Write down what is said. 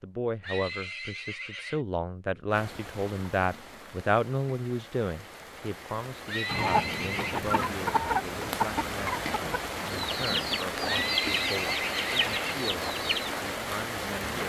The boy, however, persisted so long that at last he told him that, without knowing what he was doing, he had promised to give him at the end of 12 years to a little black man in return for a promise to the boy and steal in the time of many years.